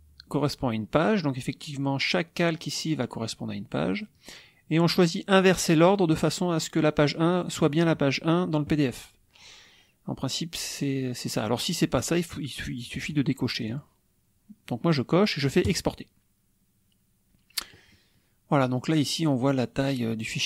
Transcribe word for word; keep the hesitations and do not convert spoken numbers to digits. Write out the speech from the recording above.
correspond à une page, donc effectivement chaque calque ici va correspondre à une page, et on choisit inverser l'ordre de façon à ce que la page un soit bien la page un dans le P D F. En principe c'est ça. Alors si c'est pas ça, il, faut, il suffit de décocher. Hein. Donc moi je coche et je fais exporter. Voilà, donc là ici on voit la taille du fichier